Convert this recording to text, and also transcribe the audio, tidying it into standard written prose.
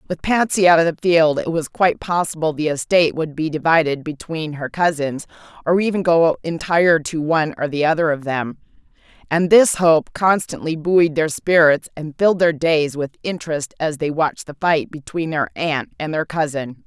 With Patsy out of the field, it was quite possible the estate would be divided between her cousins, or even go entire to one or the other of them. And this hope constantly buoyed their spirits and filled their days with interest as they watched the fight between their aunt and their cousin.